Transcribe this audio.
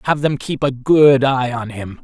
Have them keep a good eye on him.